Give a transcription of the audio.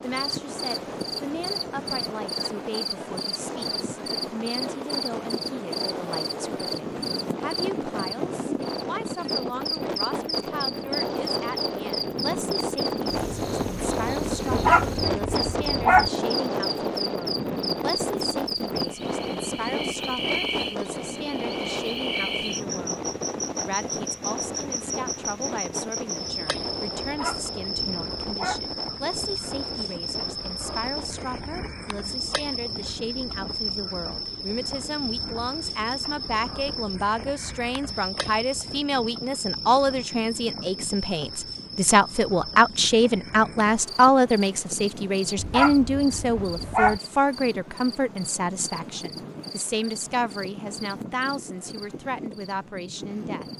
The master said, "The man of upright life is obeyed before he speaks. The commands even go unheeded where the light is crooked." Have you piles? Why suffer longer when Rossman's pile cure is at hand? Leslie's safety razors and Spiral Strawberry rails the standard for shaving out from the world. Leslie's safety razors and Spiral Strawberry rails the standard for shaving out from the world. Eradicates all skin and scalp trouble by absorbing the germ, returns the skin to normal condition. Leslie's safety razors and Spiral Strawberry Leslie Standard, the shaving outfit of the world. Rheumatism, weak lungs, asthma, backache, lumbago, strains, bronchitis, female weakness, and all other transient aches and pains. This outfit will outshave and outlast all other makes of safety razors, and in doing so will afford far greater comfort and satisfaction. The same discovery has now thousands who were threatened with operation and death.